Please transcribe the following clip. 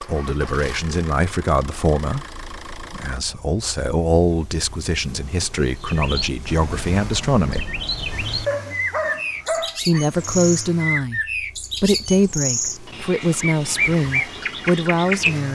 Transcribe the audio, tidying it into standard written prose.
All deliberations in life regard the former, as also all disquisitions in history, chronology, geography, and astronomy. He never closed an eye, but at daybreak, for it was now spring, would rouse Mary